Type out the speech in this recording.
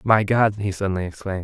My God, he suddenly exclaimed.